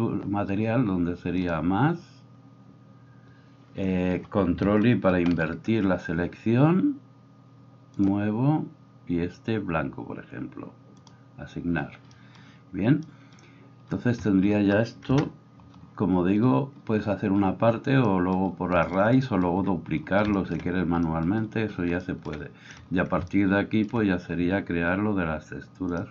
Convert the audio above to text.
material donde sería más, control I para invertir la selección, nuevo, y este blanco, por ejemplo, asignar. Bien, entonces tendría ya esto. Como digo, puedes hacer una parte o luego por arrays o luego duplicarlo si quieres manualmente, eso ya se puede. Y a partir de aquí pues ya sería crear lo de las texturas.